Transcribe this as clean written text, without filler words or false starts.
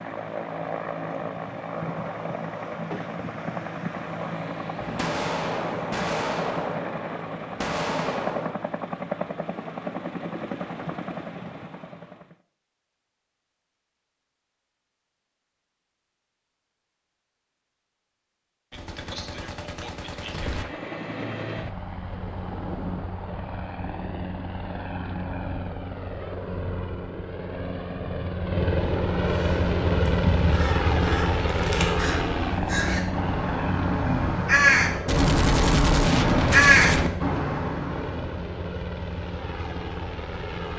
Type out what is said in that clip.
(no speech)